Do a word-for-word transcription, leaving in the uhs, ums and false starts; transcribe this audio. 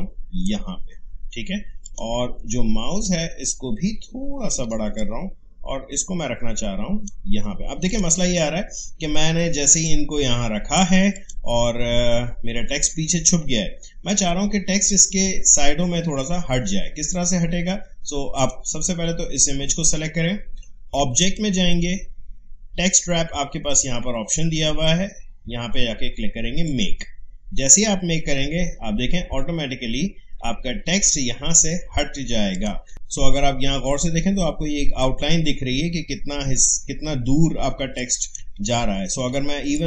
यहाँ पे, ठीक है। और जो माउस है इसको भी थोड़ा सा बड़ा कर रहा हूँ और इसको मैं रखना चाह रहा हूँ यहाँ पे। अब देखिए मसला ये आ रहा है कि मैंने जैसे ही इनको यहाँ रखा है और uh, मेरा टेक्स्ट पीछे छुप गया है, मैं चाह रहा हूँ कि टेक्स्ट इसके साइडों में थोड़ा सा हट जाए। किस तरह से हटेगा? सो so, आप सबसे पहले तो इस इमेज को सेलेक्ट करें, ऑब्जेक्ट में जाएंगे, टेक्स्ट रैप आपके पास यहाँ पर ऑप्शन दिया हुआ है, यहाँ पे जाके क्लिक करेंगे मेक। जैसे ही आप मेक करेंगे आप देखें ऑटोमेटिकली आपका टेक्स्ट यहाँ से हट जाएगा। सो so, अगर आप यहाँ गौर से देखें तो आपको ये एक आउटलाइन दिख रही है कि कितना हिस कितना दूर आपका टेक्स्ट जा रहा है। सो so, अगर मैं इवन